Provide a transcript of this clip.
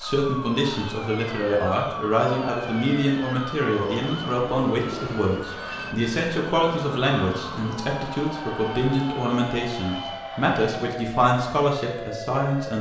certain conditions of the literary art arising out of the medium or material in or upon which it works, the essential qualities of language and its aptitude for contingent ornamentation, matters which define scholarship as science and